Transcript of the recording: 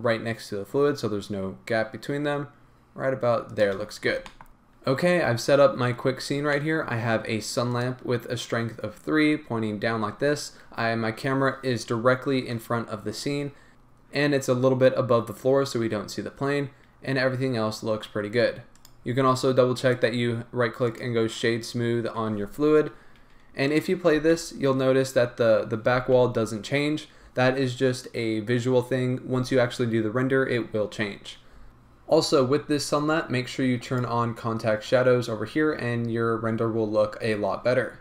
right next to the fluid so there's no gap between them. Right about there looks good. Okay, I've set up my quick scene right here. I have a sun lamp with a strength of 3 pointing down like this. My camera is directly in front of the scene and it's a little bit above the floor so we don't see the plane, and everything else looks pretty good. You can also double check that you right click and go shade smooth on your fluid. And if you play this, you'll notice that the back wall doesn't change. That is just a visual thing. Once you actually do the render, it will change. Also, with this sun lamp, make sure you turn on contact shadows over here and your render will look a lot better.